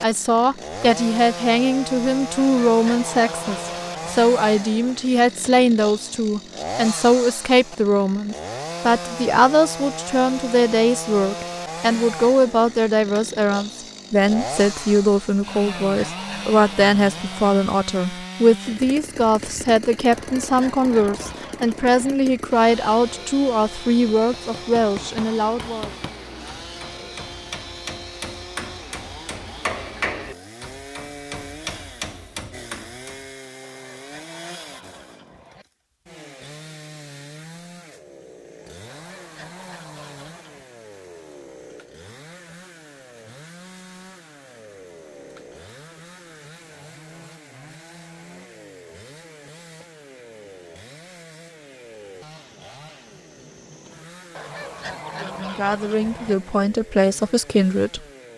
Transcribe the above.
I saw that he had hanging to him 2 Roman Saxons, so I deemed he had slain those 2, and so escaped the Romans. But the others would turn to their day's work, and would go about their diverse errands. Then, said Theodulf in a cold voice, what then has befallen Otto? With these Goths had the captain some converse, and presently he cried out 2 or 3 words of Welsh in a loud voice. Gathering to the appointed place of his kindred.